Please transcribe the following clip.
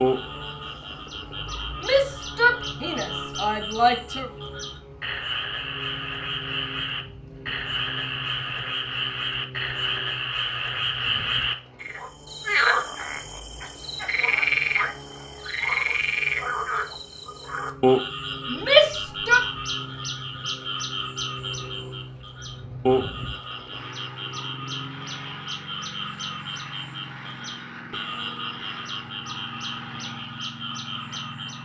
Mr. Penis, I'd like to...